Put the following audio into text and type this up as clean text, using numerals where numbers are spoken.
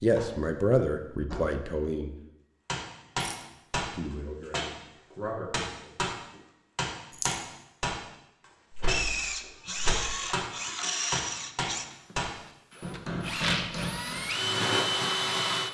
Yes, my brother, replied Toline. Two-wheel drive. Rubber.